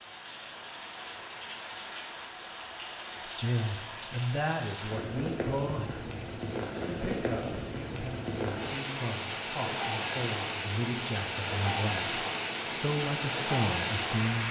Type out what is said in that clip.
Jim, and that is what we call happiness. To pick up, it has been too far, hot and cold, admitted Jack at long last. So like a stone is being